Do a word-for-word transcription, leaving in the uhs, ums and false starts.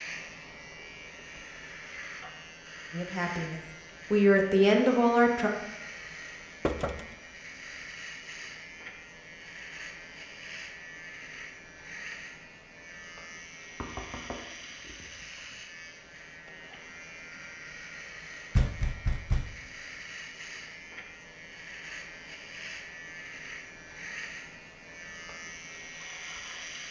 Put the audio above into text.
Of happiness. We are at the end of all our tr-